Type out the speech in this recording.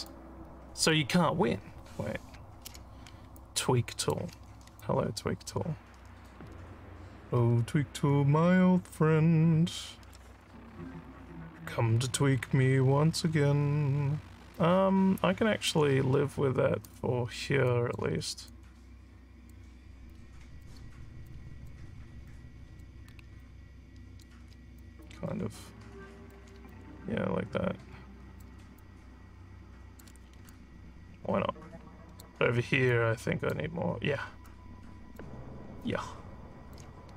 So you can't win. Wait. Tweak tool. Hello, tweak tool. Oh, tweak tool, my old friend. Come to tweak me once again. I can actually live with that for here at least. Kind of. Yeah, like that. Why not? Over here, I think I need more. Yeah. Yeah.